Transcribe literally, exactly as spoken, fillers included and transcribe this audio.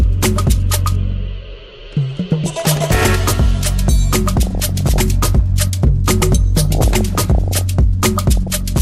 (no speech)